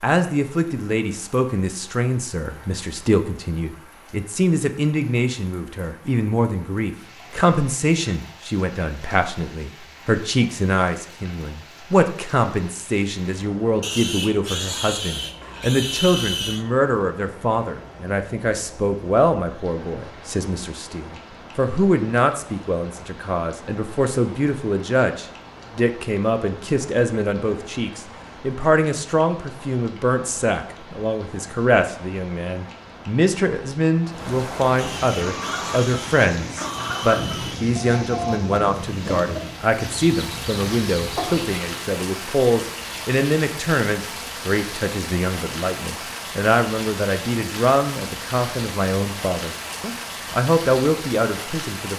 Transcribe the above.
As the afflicted lady spoke in this strain, sir, Mr. Steele continued, it seemed as if indignation moved her, even more than grief. Compensation, she went on passionately, her cheeks and eyes kindling. What compensation does your world give the widow for her husband, and the children for the murderer of their father? And I think I spoke well, my poor boy, says Mr. Steele. For who would not speak well in such a cause, and before so beautiful a judge? Dick came up and kissed Esmond on both cheeks, imparting a strong perfume of burnt sack, along with his caress to the young man. Mr. Esmond will find other friends. But these young gentlemen went off to the garden. I could see them from a window, tilting at each other with poles in a mimic tournament. Grief touches the young but lightly, and I remember that I beat a drum at the coffin of my own father. I hope thou wilt be out of prison for the